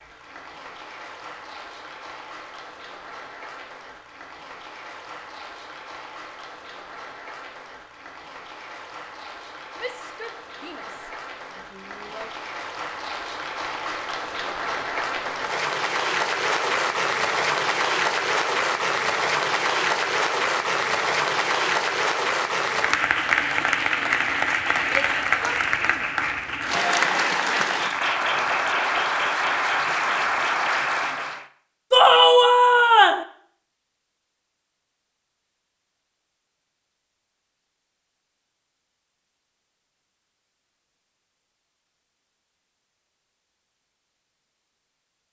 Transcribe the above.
Mr. Penis, would you like...